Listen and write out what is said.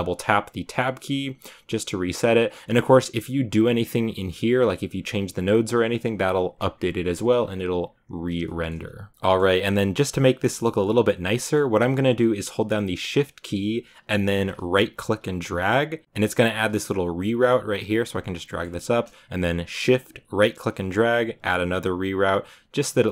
double tap the tab key just to reset it. And of course, if you do anything in here, like if you change the nodes or anything, that'll update it as well and it'll re-render. All right, and then just to make this look a little bit nicer, what I'm gonna do is hold down the shift key and then right click and drag, and it's gonna add this little reroute right here. So I can just drag this up and then shift, right click and drag, add another reroute, just that it